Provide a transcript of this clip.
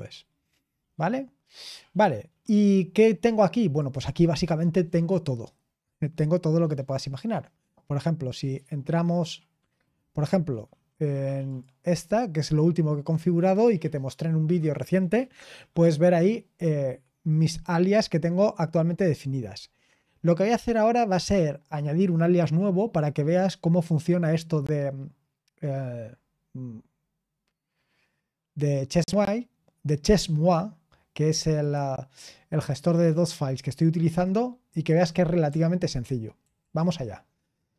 Pues, ¿vale? Vale, ¿y qué tengo aquí? Bueno, pues aquí básicamente tengo todo. Tengo todo lo que te puedas imaginar. Por ejemplo, si entramos, por ejemplo, en esta, que es lo último que he configurado y que te mostré en un vídeo reciente, puedes ver ahí mis alias que tengo actualmente definidas. Lo que voy a hacer ahora va a ser añadir un alias nuevo para que veas cómo funciona esto de Chessmoi, que es el gestor de 2 files que estoy utilizando, y que veas que es relativamente sencillo. Vamos allá.